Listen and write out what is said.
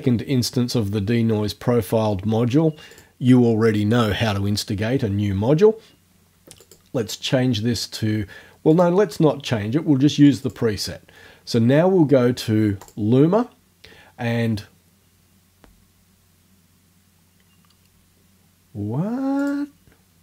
second instance of the denoise profiled module, you already know how to instigate a new module. Let's change this to, well, no, let's not change it. We'll just use the preset. So now we'll go to Luma and what?